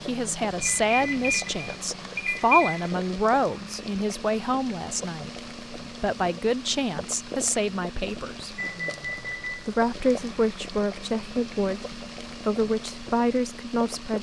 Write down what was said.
He has had a sad mischance, fallen among rogues in his way home last night, but by good chance has saved my papers. The rafters of which were of chestnut wood, over which spiders could not spread